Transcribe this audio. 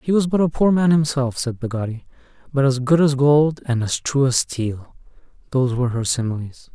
"He was but a poor man himself," said Bigari, "but as good as gold and as true as steel." Those were her similes.